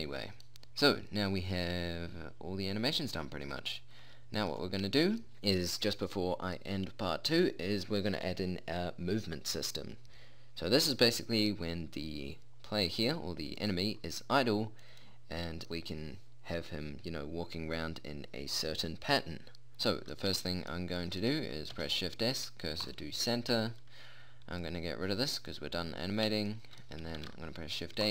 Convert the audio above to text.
Anyway, so now we have all the animations done pretty much. Now what we're going to do is, just before I end part 2, is we're going to add in our movement system. So this is basically when the player here, or the enemy, is idle, and we can have him, you know, walking around in a certain pattern. So the first thing I'm going to do is press Shift S, cursor to center. I'm going to get rid of this because we're done animating, and then I'm going to press Shift A